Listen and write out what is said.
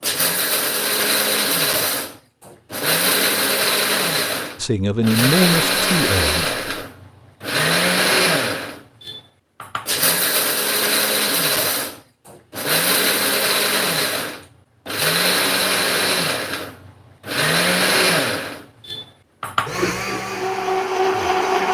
Of an enormous tea urn.